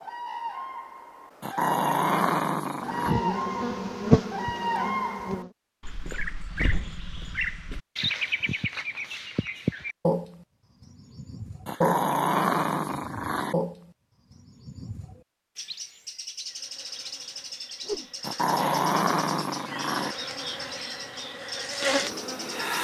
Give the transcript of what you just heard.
(no speech)